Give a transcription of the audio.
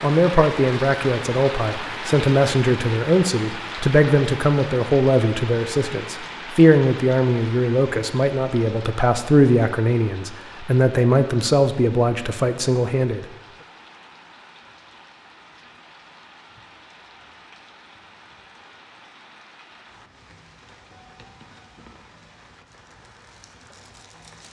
On their part, the Ambraciots at Ulpi sent a messenger to their own city to beg them to come with their whole levy to their assistance, fearing that the army of Eurylochus might not be able to pass through the Acarnanians, and that they might themselves be obliged to fight single-handed.